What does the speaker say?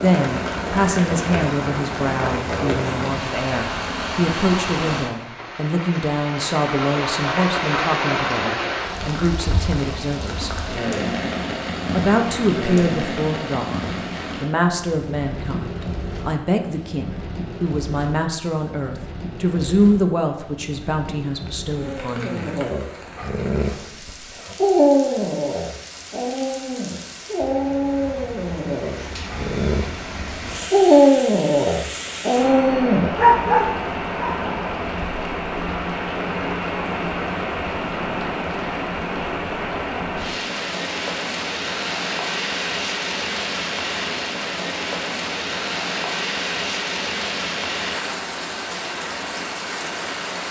Then, passing his hand over his brow, breathing the warm air, he approached a window, and looking down saw below some horsemen talking together, and groups of timid observers. About to appear before God, the master of mankind, I beg the king, who was my master on earth, to resume the wealth which his bounty has bestowed upon me.